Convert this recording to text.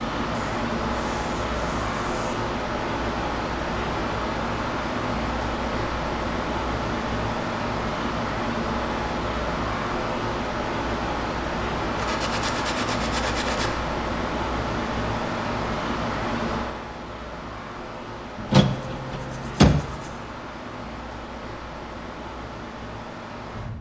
(no speech)